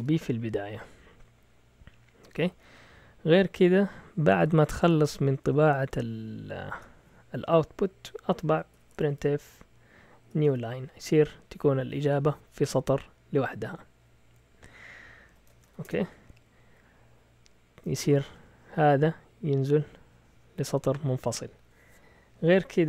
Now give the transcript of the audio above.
بي في البداية. اوكي، غير كده بعد ما تخلص من طباعة الاوتبوت اطبع printf new line، يصير تكون الإجابة في سطر لوحدها. اوكي، يصير هذا ينزل لسطر منفصل. غير كده